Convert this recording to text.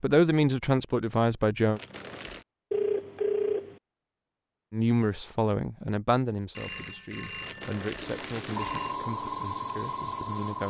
but though the means of transport devised by Jones numerous following and abandon himself to the stream under exceptional conditions of comfort and security, as Nina